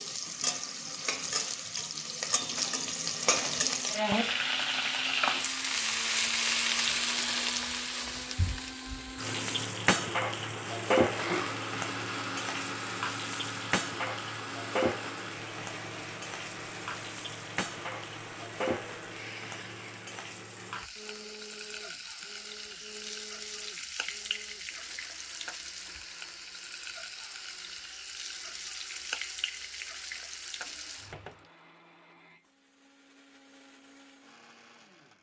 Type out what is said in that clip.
(no speech)